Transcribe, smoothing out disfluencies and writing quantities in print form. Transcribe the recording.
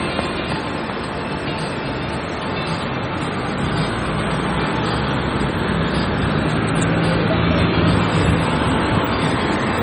(no speech)